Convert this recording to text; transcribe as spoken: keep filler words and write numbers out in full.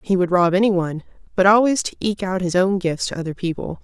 He would rob anyone, but always to eke out his own gifts to other people.